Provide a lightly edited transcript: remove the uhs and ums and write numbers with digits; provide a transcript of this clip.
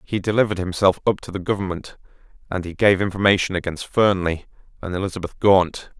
He delivered himself up to the government, and he gave information against Fernley and Elizabeth Gaunt,